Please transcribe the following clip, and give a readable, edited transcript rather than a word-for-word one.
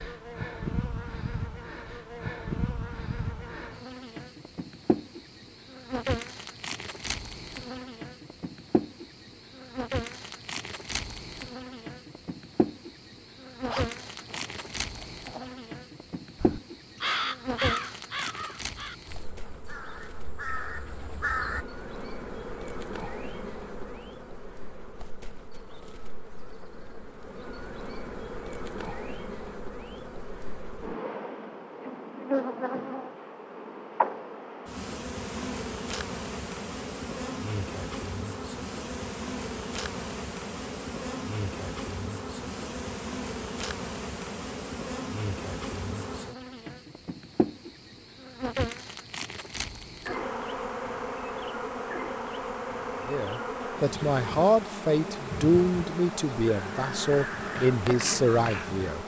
That my hard fate doomed me to be a vassal in his seraglio.